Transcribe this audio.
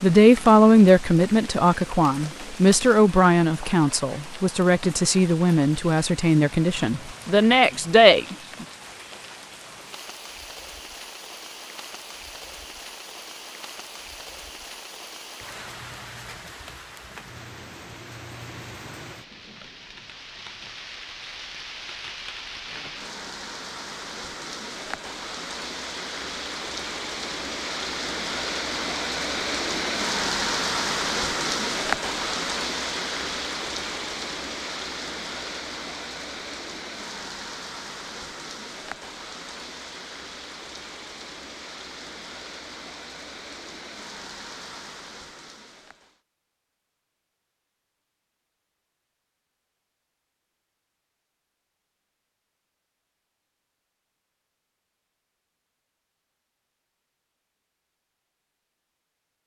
The day following their commitment to Occoquan, Mr. O'Brien of Council was directed to see the women to ascertain their condition. The next day,